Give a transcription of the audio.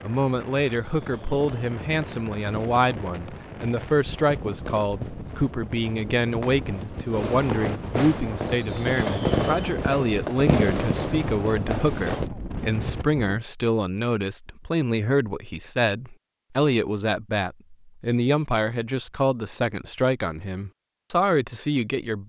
A moment later, Hooker pulled him handsomely on a wide one, and the first strike was called. Cooper being again awakened to a wondering, whooping state of merriment, Roger Elliott lingered to speak a word to Hooker, and Springer, still unnoticed, plainly heard what he said. Elliott was at bat, and the umpire had just called the second strike on him. "Sorry to see you get your